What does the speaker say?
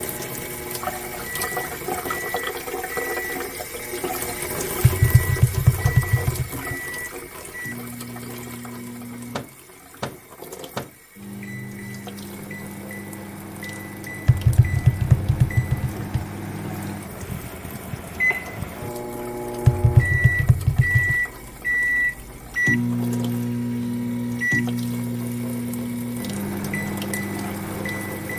(no speech)